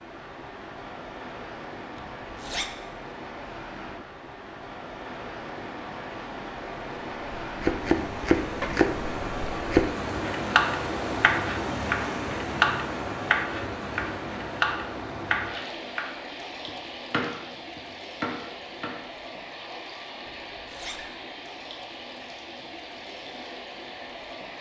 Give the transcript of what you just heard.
(no speech)